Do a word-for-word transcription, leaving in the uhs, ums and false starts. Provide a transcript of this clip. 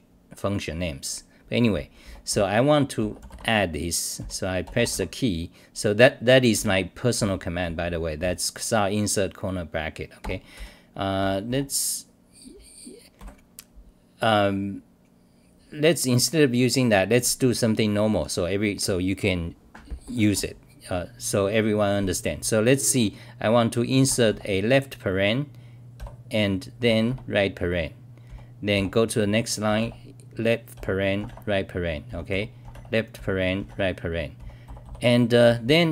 function names. But anyway, so I want to add this, so I press the key. So that that is my personal command, by the way. That's X A R insert corner bracket. Okay, uh, let's um, let's instead of using that, let's do something normal. So every so you can use it. Uh, so everyone understands. So let's see. I want to insert a left paren and then right paren. Then go to the next line. Left paren, right paren. Okay, left paren, right paren, and uh, then